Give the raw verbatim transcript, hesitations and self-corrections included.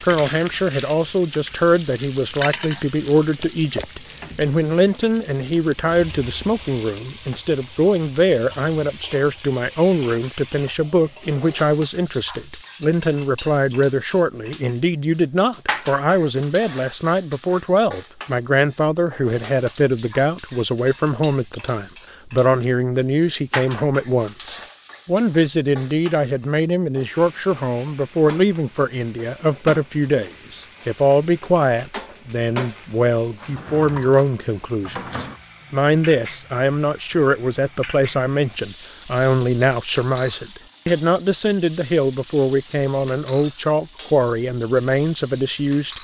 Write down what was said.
Colonel Hampshire had also just heard that he was likely to be ordered to Egypt, and when Linton and he retired to the smoking room, instead of going there, I went upstairs to my own room to finish a book in which I was interested. Linton replied rather shortly, "Indeed you did not, for I was in bed last night before twelve." My grandfather, who had had a fit of the gout, was away from home at the time, but on hearing the news he came home at once. One visit, indeed, I had made him in his Yorkshire home before leaving for India of but a few days. If all be quiet, then, well, you form your own conclusions. Mind this, I am not sure it was at the place I mention. I only now surmise it. We had not descended the hill before we came on an old chalk quarry and the remains of a disused